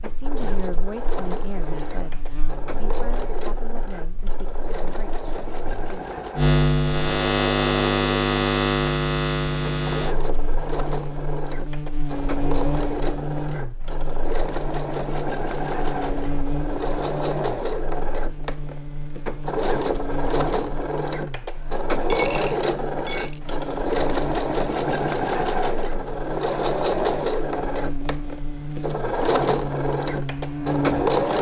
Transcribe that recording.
I seemed to hear a voice on the air which said, "Beware, offer what men in secret can breach."